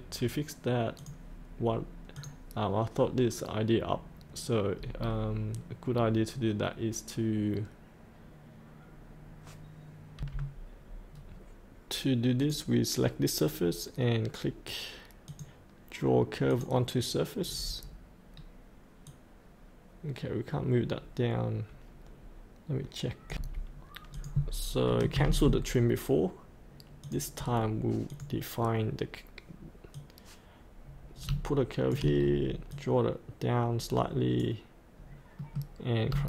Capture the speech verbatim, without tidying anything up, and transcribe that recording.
to fix that one, um, I thought this idea up. So um, a good idea to do that is to to do this. We select this surface and click draw curve onto surface. Okay, we can't move that down. Let me check. So cancel the trim before. This time we'll define the, put a curve here, draw it down slightly, and